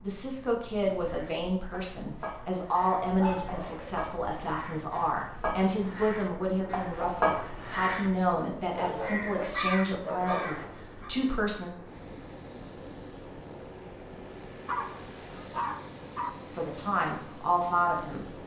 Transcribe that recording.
The Cisco Kid was a vain person, as all eminent and successful assassins are, and his bosom would have been ruffled had he known that at a simple exchange of glances, two persons for the time all thought of him.